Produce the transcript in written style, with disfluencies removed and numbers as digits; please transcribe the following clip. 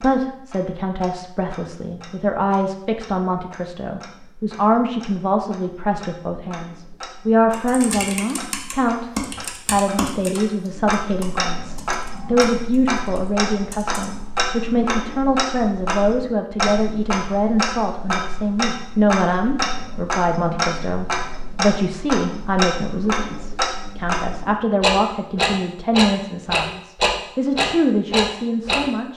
"But," said the Countess breathlessly, with her eyes fixed on Monte Cristo, whose arm she convulsively pressed with both hands. "We are friends, are we not, Count?" added Mercédès with a suffocating glance. "There is a beautiful Arabian custom, which makes eternal friends of those who have together eaten bread and salt under the same roof." "No, madame," replied Monte Cristo, "but you see, I make no resistance." Countess, after their walk had continued 10 minutes in silence. "Is it true that you have seen so much?"